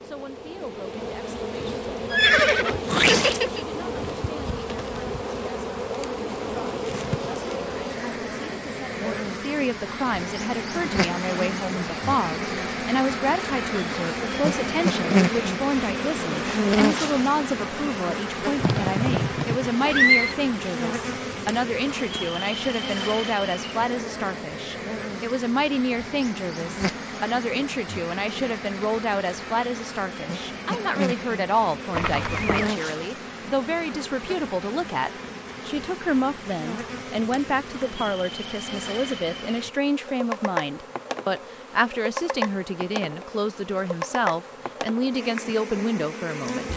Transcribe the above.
So when Theo broke into exclamations of pleasure and delight, he did not understand the inner current of enthusiasm already described in the investigator. I proceeded to set forth the theory of the crimes that had occurred to me on my way home in the fog, and I was gratified to observe the close attention with which Thorndyke listened, and his little nods of approval at each point that I made. "It was a mighty near thing, Jervis. Another inch or two, and I should have been rolled out as flat as a starfish. It was a mighty near thing, Jervis. Another inch or two, and I should have been rolled out as flat as a starfish." "I'm not really hurt at all," Thorndyke replied cheerily, "though very disreputable to look at." She took her muff then, and went back to the parlour to kiss Miss Elizabeth in a strange frame of mind, but, after assisting her to get in, closed the door himself, and leaned against the open window for a moment.